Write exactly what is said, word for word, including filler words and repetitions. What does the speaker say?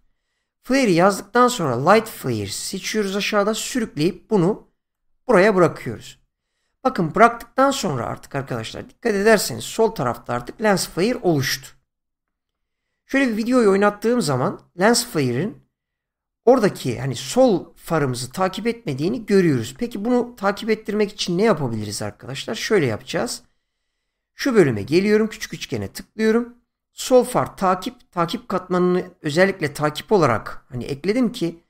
Flare'i yazdıktan sonra light flare seçiyoruz aşağıda, sürükleyip bunu buraya bırakıyoruz. Bakın bıraktıktan sonra artık arkadaşlar dikkat ederseniz sol tarafta artık lens flare oluştu. Şöyle bir videoyu oynattığım zaman lens flare'in oradaki hani sol farımızı takip etmediğini görüyoruz. Peki bunu takip ettirmek için ne yapabiliriz arkadaşlar? Şöyle yapacağız. Şu bölüme geliyorum. Küçük üçgene tıklıyorum. Sol far takip, takip katmanını özellikle takip olarak hani ekledim ki